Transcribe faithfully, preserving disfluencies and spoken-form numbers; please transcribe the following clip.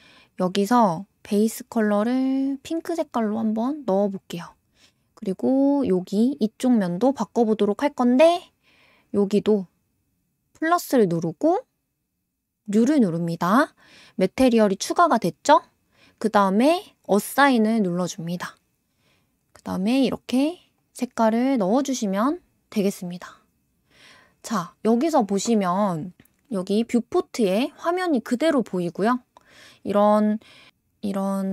여기서 베이스 컬러를 핑크 색깔로 한번 넣어볼게요. 그리고 여기 이쪽 면도 바꿔보도록 할 건데 여기도 플러스를 누르고 뉴를 누릅니다. 매테리얼이 추가가 됐죠? 그 다음에 어사인을 눌러줍니다. 그 다음에 이렇게 색깔을 넣어주시면 되겠습니다. 자, 여기서 보시면 여기 뷰포트에 화면이 그대로 보이고요. 이런 이런